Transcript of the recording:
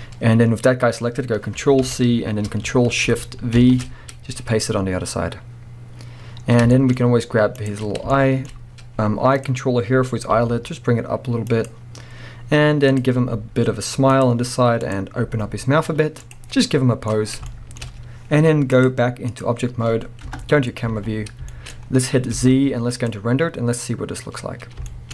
And then with that guy selected, go Control-C and then Control-Shift-V just to paste it on the other side. And then we can always grab his little eye controller here for his eyelid, just bring it up a little bit. And then give him a bit of a smile on this side and open up his mouth a bit. Just give him a pose. And then go back into object mode, go into your camera view. Let's hit Z and let's go into rendered and let's see what this looks like.